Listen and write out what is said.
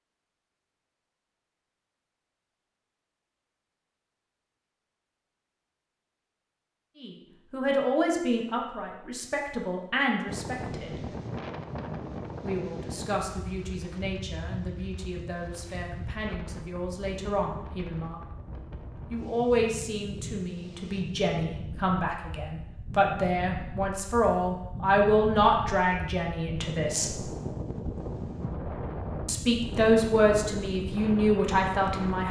He, who had always been upright, respectable, and respected. We will discuss the beauties of nature and the beauty of those fair companions of yours later on, he remarked. You always seem to me to be Jenny come back again. But there, once for all, I will not drag Jenny into this. Speak those words to me if you knew what I felt in my